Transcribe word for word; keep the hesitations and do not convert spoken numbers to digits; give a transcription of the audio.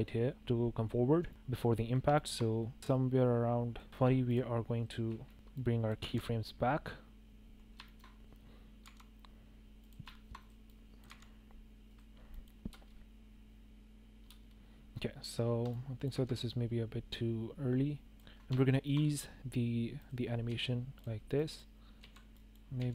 here to come forward before the impact. So somewhere around twenty we are going to bring our keyframes back. Okay, so I think so this is maybe a bit too early, and we're gonna ease the the animation like this. Maybe